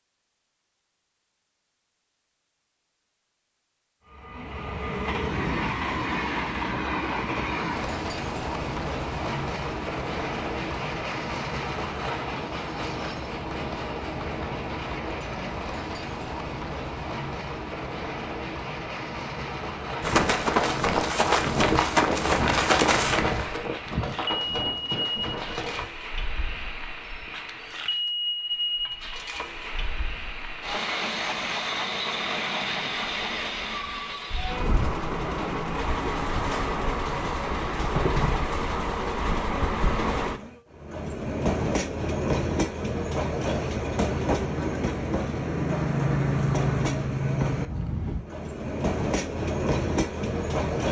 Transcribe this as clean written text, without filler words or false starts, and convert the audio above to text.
(no speech)